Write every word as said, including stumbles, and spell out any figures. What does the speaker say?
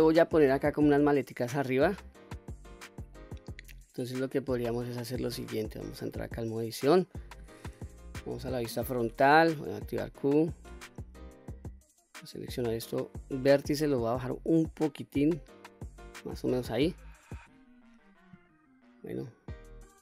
Voy a poner acá como unas maleticas arriba. Entonces lo que podríamos es hacer lo siguiente. Vamos a entrar acá al modo edición. Vamos a la vista frontal. Voy a activar Q. Voy a seleccionar esto. Vértice lo voy a bajar un poquitín. Más o menos ahí. Bueno.